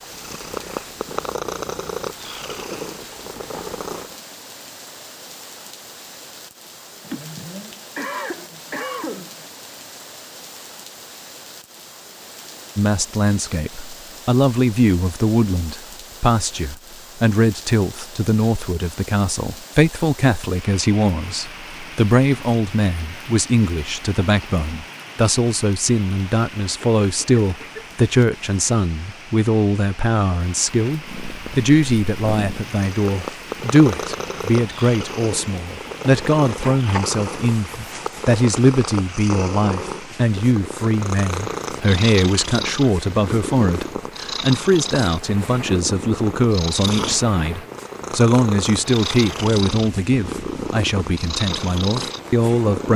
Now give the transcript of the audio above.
Massed landscape, a lovely view of the woodland, pasture, and red tilth to the northward of the castle. Faithful Catholic as he was, the brave old man was English to the backbone. Thus also sin and darkness follow still the church and sun, with all their power and skill. The duty that lieth at thy door, do it, be it great or small. Let God throne himself in, that his liberty be your life, and you free man. Her hair was cut short above her forehead, and frizzed out in bunches of little curls on each side. So long as you still keep wherewithal to give, I shall be content, my lord. The all of